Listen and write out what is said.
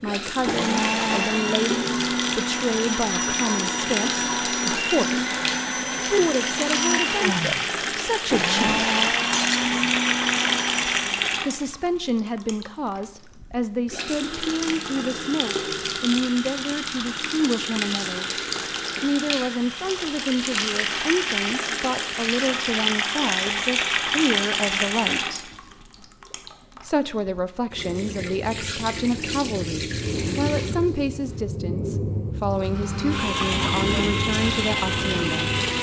My cousin and I are the lady betrayed by a common scamp, a fourth. Who would have said a word against it? Such a chance. The suspension had been caused as they stood peering through the smoke in the endeavor to distinguish one another. Neither was in front of the contiguous anything but a little to one side, just clear of the light. Such were the reflections of the ex-captain of cavalry, while at some paces distance, following his two cousins on their return to the hacienda.